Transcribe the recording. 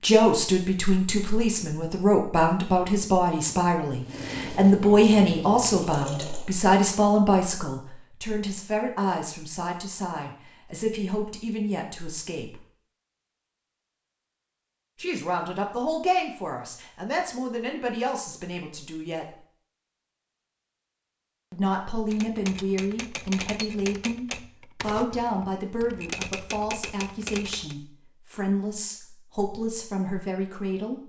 Joe stood between two policemen with a rope bound about his body spirally, and the boy Henny, also bound, beside his fallen bicycle, turned his ferret eyes from side to side as if he hoped even yet to escape. "She's rounded up the whole gang for us, and that's more than anybody else has been able to do yet." Had not Paulina been weary and heavy laden, bowed down by the burden of a false accusation, friendless, hopeless from her very cradle?